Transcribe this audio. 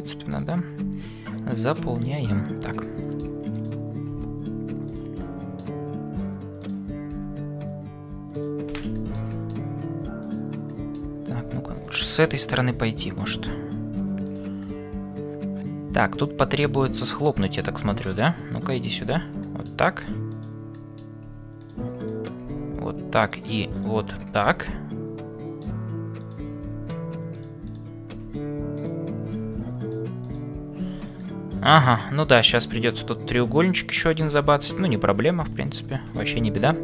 Собственно, да. Заполняем. Так. Так, ну-ка, лучше с этой стороны пойти, может. Так, тут потребуется схлопнуть, я так смотрю, да? Ну-ка, иди сюда. Вот так. Вот так и вот так. Ага, ну да, сейчас придется тут треугольничек еще один забацать. Ну, не проблема, в принципе, вообще не беда.